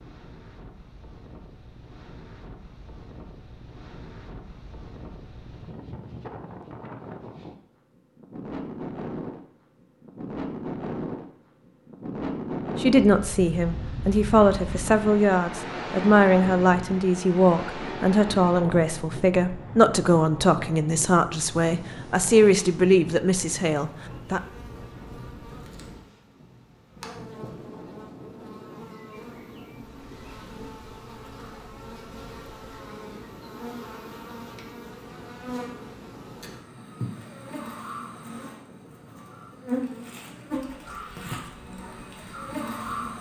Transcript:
She did not see him, and he followed her for several yards, admiring her light and easy walk, and her tall and graceful figure. Not to go on talking in this heartless way, I seriously believe that Mrs. Hale, that...